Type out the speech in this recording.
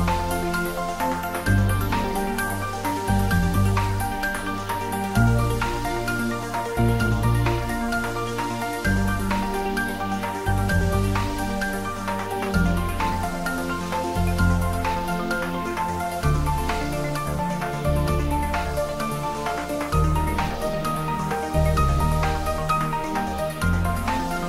(no speech)